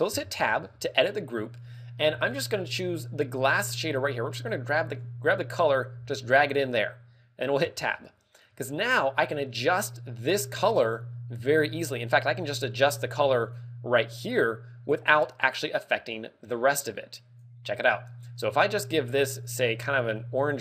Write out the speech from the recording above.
So let's hit tab to edit the group, and I'm just going to choose the glass shader right here. We're just going to grab the color, just drag it in there, and we'll hit tab. Because now I can adjust this color very easily. In fact, I can just adjust the color right here without actually affecting the rest of it. Check it out. So if I just give this, say, kind of an orange